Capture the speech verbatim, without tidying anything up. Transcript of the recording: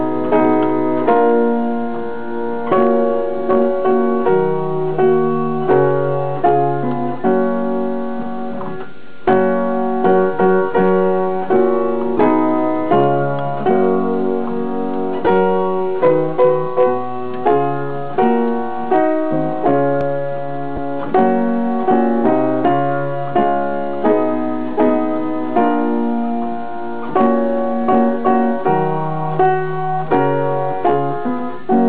(no speech)